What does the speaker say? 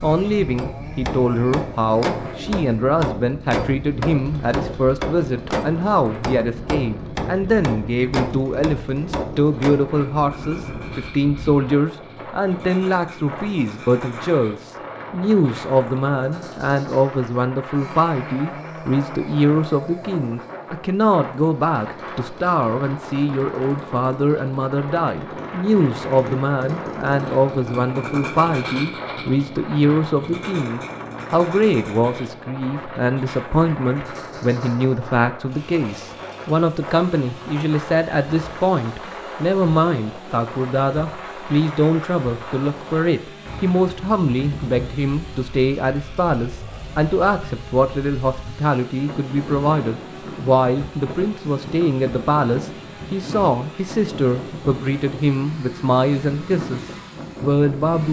On leaving, he told her how she and her husband had treated him at his first visit and how he had escaped, and then gave him 2 elephants, 2 beautiful horses, 15 soldiers, and 10 lakhs rupees worth of jewels. News of the man and of his wonderful piety reached the ears of the king. "I cannot go back to starve and see your old father and mother die." News of the man and of his wonderful piety reached the ears of the king. How great was his grief and disappointment when he knew the facts of the case. One of the company usually said at this point, "Never mind, Thakur Dada, please don't trouble to look for it." He most humbly begged him to stay at his palace and to accept what little hospitality could be provided. While the prince was staying at the palace, he saw his sister, who greeted him with smiles and kisses. "Bird Babu,"